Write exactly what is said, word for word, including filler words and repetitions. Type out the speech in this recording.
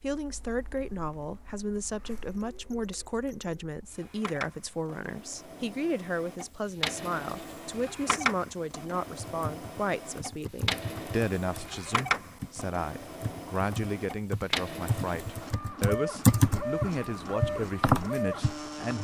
Fielding's third great novel has been the subject of much more discordant judgments than either of its forerunners. He greeted her with his pleasantest smile, to which Missus Mountjoy did not respond quite so sweetly. "Dead enough, Chisholm," said I, gradually getting the better of my fright. Nervous, looking at his watch every few minutes, and